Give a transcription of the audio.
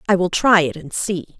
I will try it and see.